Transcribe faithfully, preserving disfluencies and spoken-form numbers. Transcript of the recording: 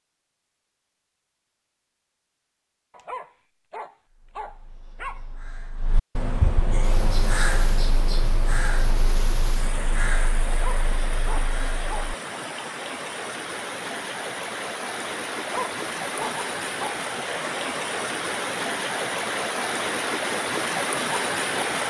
(no speech)